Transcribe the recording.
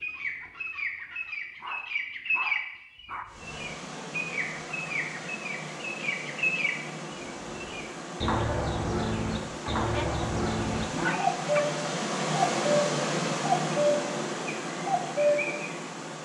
(no speech)